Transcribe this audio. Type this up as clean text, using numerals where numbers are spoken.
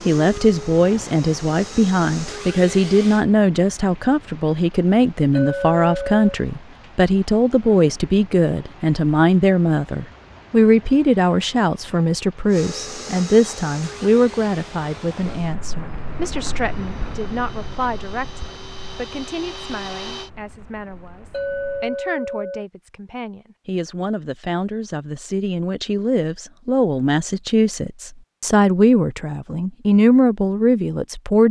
He left his boys and his wife behind because he did not know just how comfortable he could make them in the far-off country. But he told the boys to be good and to mind their mother. We repeated our shouts for Mr. Preuss, and this time we were gratified with an answer. Mr. Stretton did not reply directly, but continued smiling, as his manner was, and turned toward David's companion. He is one of the founders of the city in which he lives, Lowell, Massachusetts. Beside we were traveling, innumerable rivulets poured